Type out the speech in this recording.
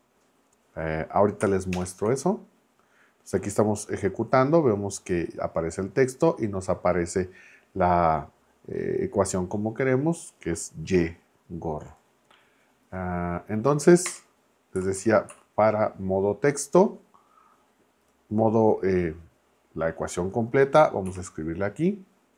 Ahorita les muestro eso. Entonces aquí estamos ejecutando, vemos que aparece el texto y nos aparece la ecuación como queremos, que es Y gorro. Entonces, les decía, para modo texto, modo la ecuación completa, vamos a escribirla aquí.